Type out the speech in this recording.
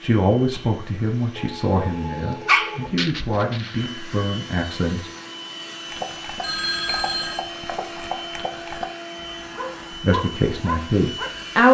She always spoke to him when she saw him there, and he replied in deep, firm accents as the case might be.